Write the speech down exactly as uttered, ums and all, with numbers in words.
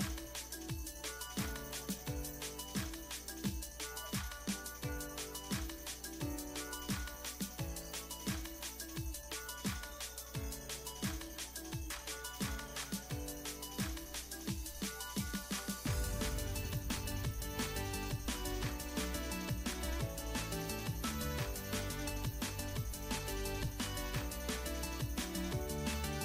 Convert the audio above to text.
(no speech)